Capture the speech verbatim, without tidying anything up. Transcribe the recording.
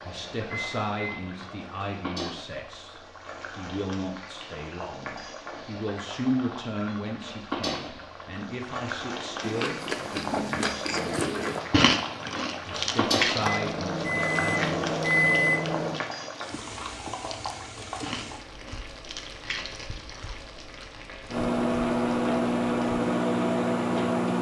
I step aside into the ivy recess. He will not stay long. He will soon return whence he came, and if I sit still, he will taste the I step aside into the ivy.